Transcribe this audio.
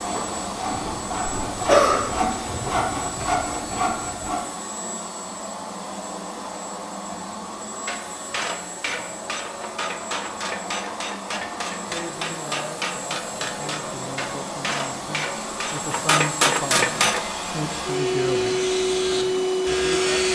With the sun, the fire,